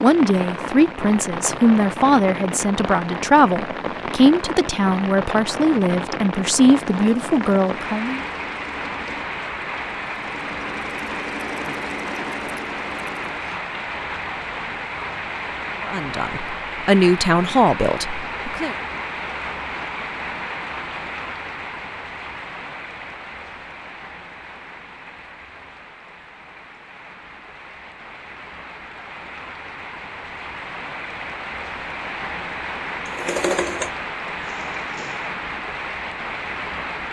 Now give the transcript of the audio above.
One day, 3 princes, whom their father had sent abroad to travel, came to the town where Parsley lived and perceived the beautiful girl coming. Undone. A new town hall built.